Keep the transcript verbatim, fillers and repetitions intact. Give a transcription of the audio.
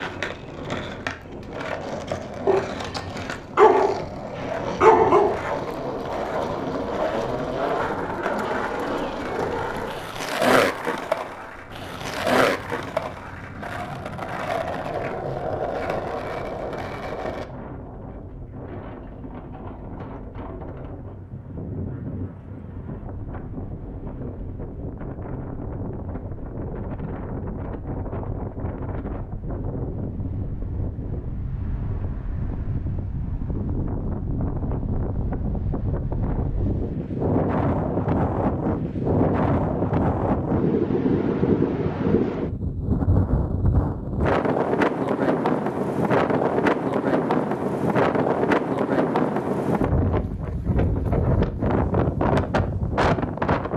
(no speech)